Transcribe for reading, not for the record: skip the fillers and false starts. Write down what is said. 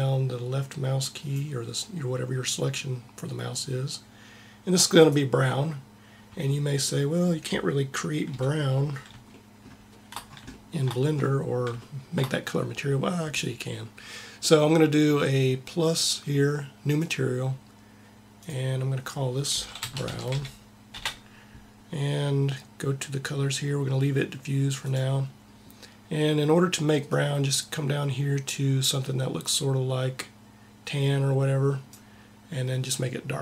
down the left mouse key, or whatever your selection for the mouse is. And this is going to be brown. And you may say, well, you can't really create brown in Blender or make that color material. Well, actually you can. So I'm going to do a plus here, new material, and I'm going to call this brown. And go to the colors here. We're going to leave it diffuse for now. And in order to make brown, just come down here to something that looks sort of like tan or whatever, and then just make it dark.